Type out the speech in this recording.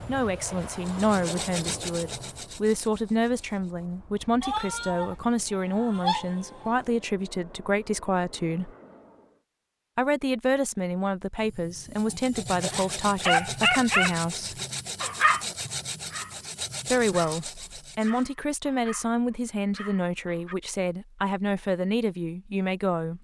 "No, Excellency, no," returned the steward, with a sort of nervous trembling, which Monte Cristo, a connoisseur in all emotions, rightly attributed to great disquietude. "I read the advertisement in one of the papers, and was tempted by the false title, a country house." "Very well." And Monte Cristo made a sign with his hand to the notary, which said, "I have no further need of you, you may go."